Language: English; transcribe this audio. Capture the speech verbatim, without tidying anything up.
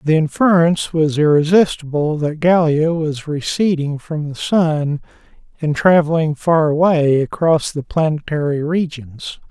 The inference was irresistible that Gallia was receding from the Sun and traveling far away across the planetary regions.